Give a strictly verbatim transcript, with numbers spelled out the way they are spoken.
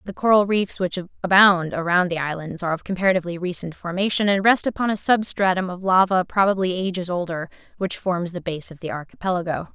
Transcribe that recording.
The coral reefs which abound around the islands are of comparatively recent formation and rest upon a substratum of lava probably ages older, which forms the base of the archipelago.